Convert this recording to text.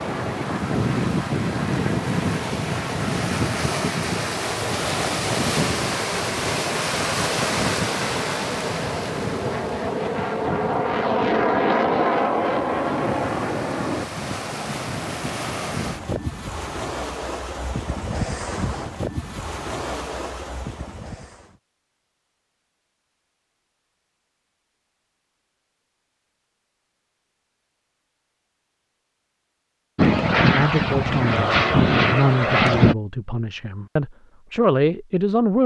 Magic will come, none to be able to punish him. And surely it is unworthy